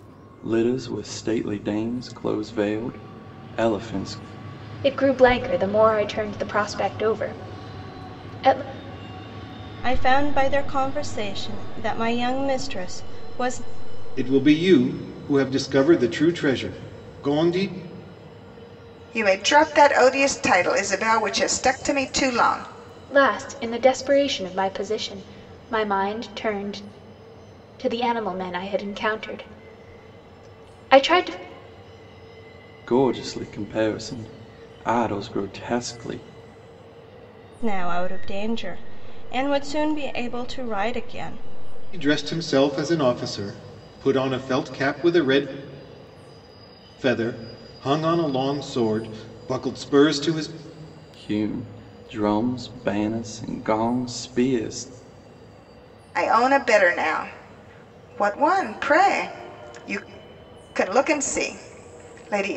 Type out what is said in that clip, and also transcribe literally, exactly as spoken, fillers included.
Litters with stately dames close-veiled, elephants. It grew blanker the more I turned the prospect over. At I found by their conversation that my young mistress was... It will be you who have discovered the true treasure. Gondy? You may drop that odious title, Isabel, which has stuck to me too long. Last, in the desperation of my position, my mind turned to the animal men I had encountered. I tried to... Gorgeously comparisoned, idols grotesquely. Now out of danger, and would soon be able to ride again. He dressed himself as an officer, put on a felt cap with a red feather, hung on a long sword, buckled spurs to his... Hewn drums, banners, and gongs, spears. I own a better now. What one, pray? You could look and see. Lady